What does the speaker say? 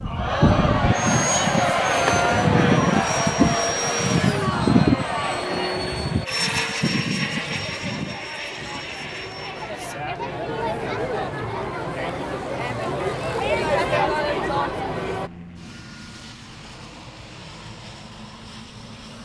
(no speech)